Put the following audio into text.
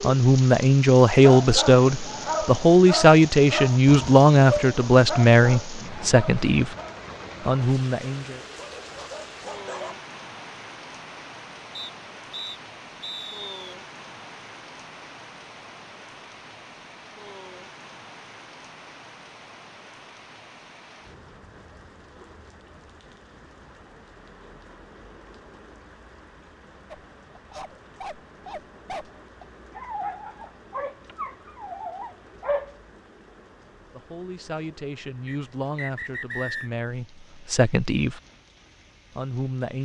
on whom the angel hail bestowed, the holy salutation used long after to blessed Mary, second Eve, on whom the angel... Holy salutation used long after to blessed Mary, second Eve, on whom the angel